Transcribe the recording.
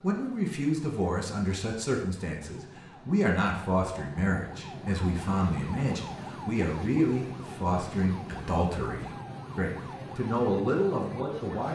When we refuse divorce under such circumstances, we are not fostering marriage, as we fondly imagine. We are really fostering adultery. Great. To know a little of what the